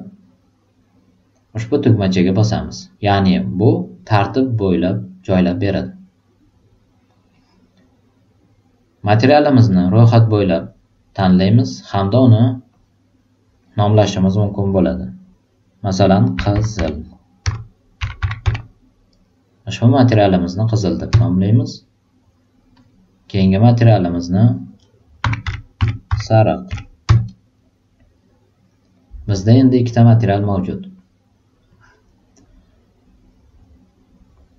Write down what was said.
Ushbu tugmachaga bosamiz. Ya'ni bu tartib bo'ylab joylab beradi. Materialimizni ro'yxat bo'ylab tanlaymiz hamda uni nomlashimiz mumkin bo'ladi. Masalan, qizil. Ushbu materialimizni qizil deb nomlaymiz. Keyingi materialimizni sariq. Bizda endi ikkita material mavjud.